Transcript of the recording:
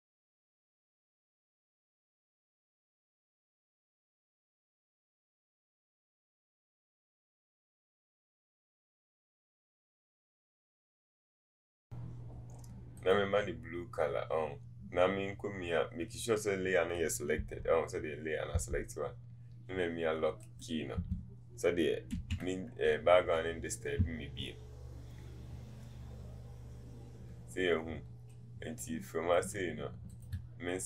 Now remember the blue color. Now me make sure say layer no is selected. So the layer na select one. Me lock key no. So the background in this tab me be. See and from I say no.